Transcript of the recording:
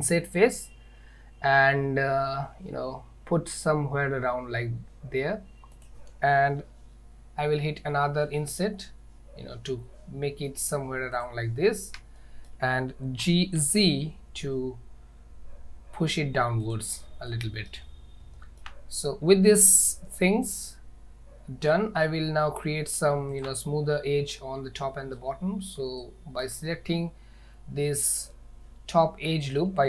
set face and you know, put somewhere around like there, and I will hit another inset, you know, to make it somewhere around like this, and GZ to push it downwards a little bit. So with these things done, I will now create some, you know, smoother edge on the top and the bottom. So by selecting this top edge loop, by